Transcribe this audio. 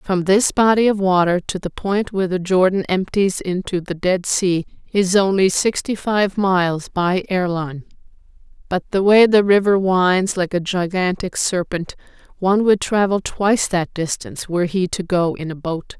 From this body of water to the point where the Jordan empties into the Dead Sea is only 65 miles by airline. But the way the river winds like a gigantic serpent, one would travel twice that distance were he to go in a boat.